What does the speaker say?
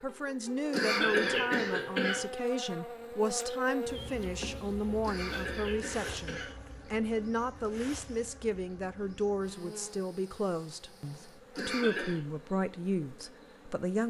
Her friends knew that her retirement on this occasion was timed to finish on the morning of her reception, and had not the least misgiving that her doors would still be closed. The two of whom were bright youths, but the young